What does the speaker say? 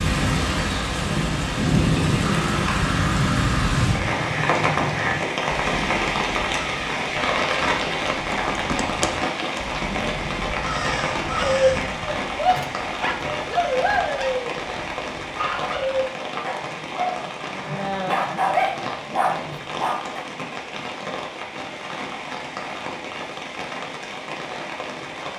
(no speech)